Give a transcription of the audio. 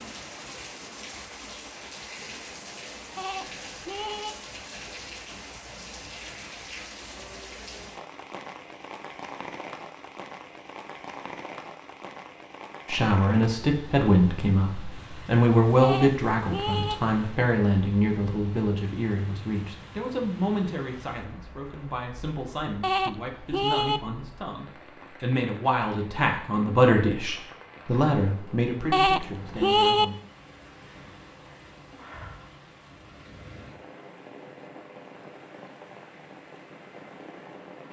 Shower, and a stiff headwind came up, and we were well bedraggled by the time ferry landing near the little village of Erie was reached. There was a momentary silence, broken by Simple Simon, who wiped his knife on his tongue, and made a wild attack on the butter dish. The latter made a pretty picture standing over.